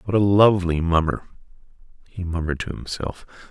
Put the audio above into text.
What a lovely mummer, he murmured to himself.